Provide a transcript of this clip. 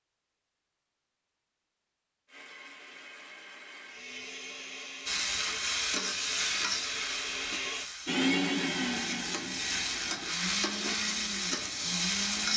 (no speech)